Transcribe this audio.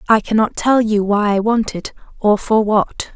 I cannot tell you why I want it or for what.